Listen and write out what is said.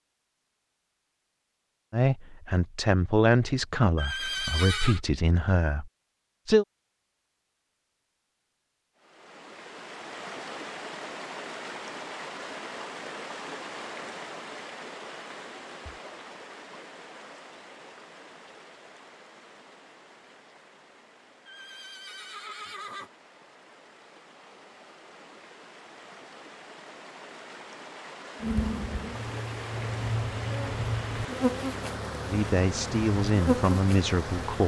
And temple and his colour are repeated in her. Still the day steals in from a miserable court.